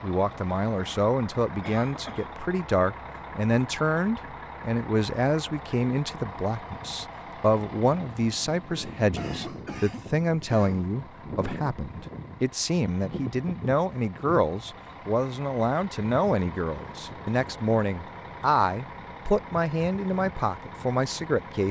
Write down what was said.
We walked a mile or so until it began to get pretty dark, and then turned, and it was as we came into the blackness of one of these cypress hedges that the thing I'm telling you of happened. It seemed that he didn't know any girls, wasn't allowed to know any girls. The next morning I put my hand into my pocket for my cigarette case